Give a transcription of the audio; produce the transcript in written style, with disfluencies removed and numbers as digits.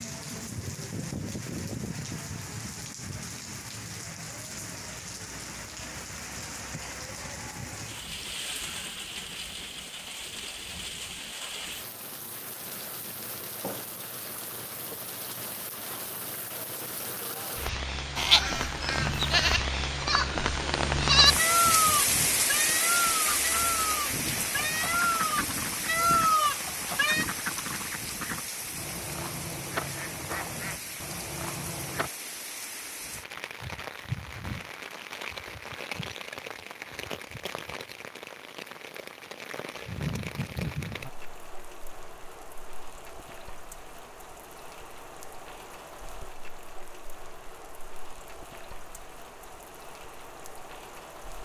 (no speech)